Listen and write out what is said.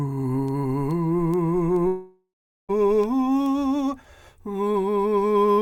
(no speech)